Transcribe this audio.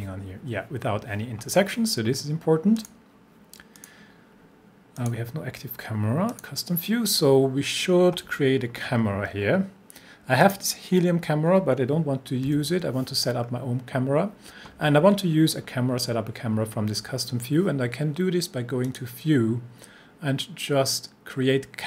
on here. Yeah, without any intersections, so this is important. We have no active camera, custom view, so we should create a camera here. I have this helium camera, but I don't want to use it. I want to set up my own camera. And I want to use a camera, set up a camera from this custom view. And I can do this by going to View and just create